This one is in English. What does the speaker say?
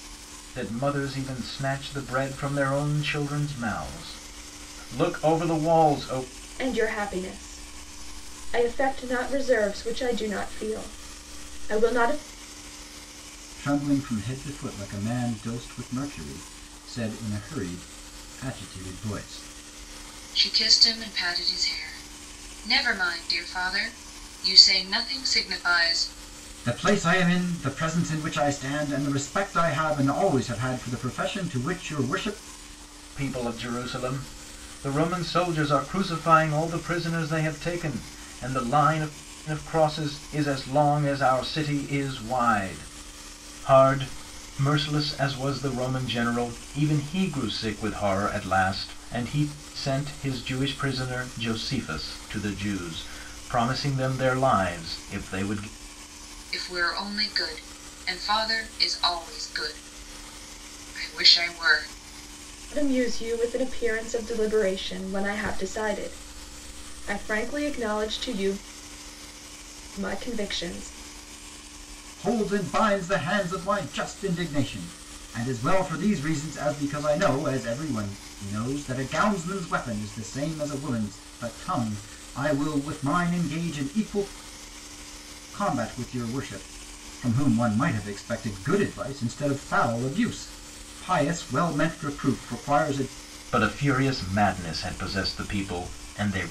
that mothers even snatch the bread from their own children's mouths. Look over the walls, O... And your happiness. I affect not reserves which I do not feel. I will not... Trembling from head to foot like a man dosed with mercury, said in a hurried, agitated voice. She kissed him and patted his hair. Never mind, dear father. You say nothing signifies. The place I am in, the presence in which I stand, and the respect I have and always have had for the profession to which your worship... People of Jerusalem, the Roman soldiers are crucifying all the prisoners they have taken, and the line of crosses is as long as our city is wide. Hard, merciless as was the Roman general, even he grew sick with horror at last, and he sent his Jewish prisoner Josephus to the Jews, promising them their lives if they would... If we're only good, and Father is always good. I wish I were. I amuse you with an appearance of deliberation when I have decided. I frankly acknowledge to you my convictions. Holds and binds the hands of my just indignation, and as well for these reasons as because I know, as everyone knows, that a gownsman's weapon is the same as a woman's, but tongue, I will with mine engage in equal combat with your worship, from whom one might have expected good advice instead of foul abuse. Pious, well-meant reproof requires it. But a furious madness had possessed the people, and they